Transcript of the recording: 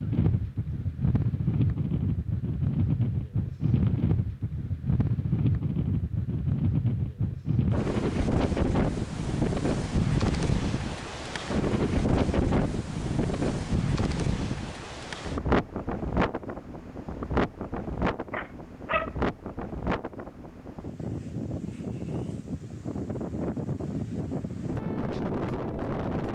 (no speech)